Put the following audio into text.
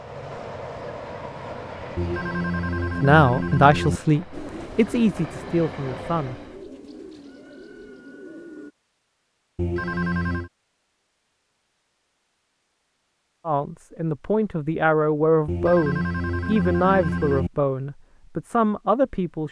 Now, and I shall sleep. It's easy to steal from the sun. Plants in the point of the arrow were of bone, even knives were of bone, but some other people